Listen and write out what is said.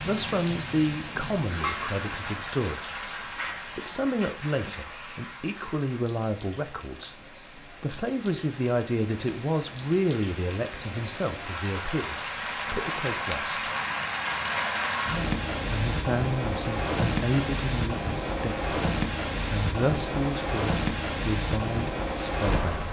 Thus runs the commonly accredited story. But summing up later and equally reliable records, the favour is of the idea that it was really the Elector himself who reappeared, put the case thus. And he found himself unable to move his step, and thus he was forced to abide spellbound.